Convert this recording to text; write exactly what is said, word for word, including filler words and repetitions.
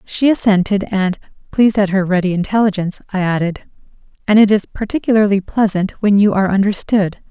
She assented, and, pleased at her ready intelligence, I added, "And it is particularly pleasant when you are understood.